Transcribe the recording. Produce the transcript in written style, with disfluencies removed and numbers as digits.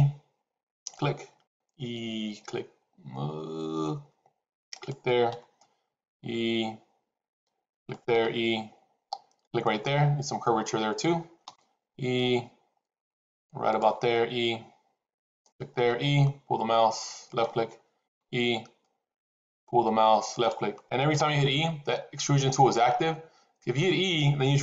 click E, click there, E, click there, E, click right there. Need some curvature there too. E, right about there, E, click there, E, pull the mouse, left click, E, pull the mouse, left click. And every time you hit E, that extrusion tool is active. If you hit E, then you